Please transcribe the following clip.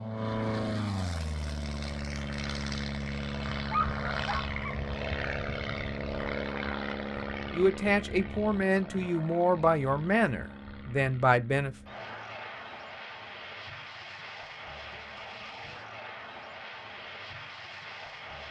You attach a poor man to you more by your manner than by benefit.